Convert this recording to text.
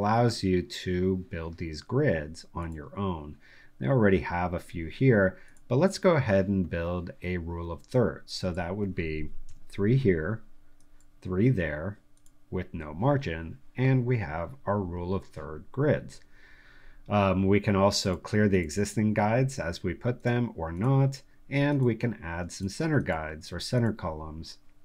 allows you to build these grids on your own. They already have a few here, but let's go ahead and build a rule of thirds. So that would be 3 here, 3 there with no margin, and we have our rule of third grids. We can also clear the existing guides as we put them or not, and we can add some center guides or center columns